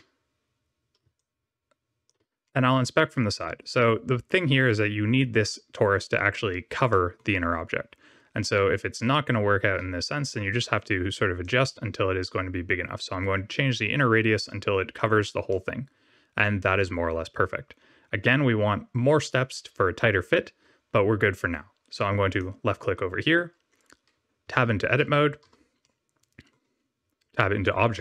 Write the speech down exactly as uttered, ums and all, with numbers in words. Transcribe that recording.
And I'll inspect from the side. So the thing here is that you need this torus to actually cover the inner object. And so if it's not going to work out in this sense, then you just have to sort of adjust until it is going to be big enough. So I'm going to change the inner radius until it covers the whole thing. And that is more or less perfect. Again, we want more steps for a tighter fit, but we're good for now. So I'm going to left click over here, tab into edit mode, tab into object